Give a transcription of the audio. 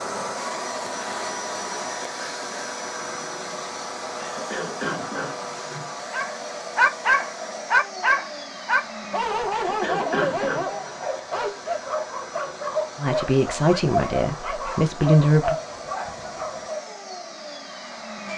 Why to be exciting, my dear? Miss Belinda